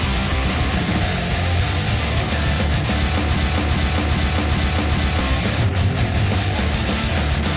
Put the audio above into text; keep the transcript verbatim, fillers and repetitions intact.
(no speech)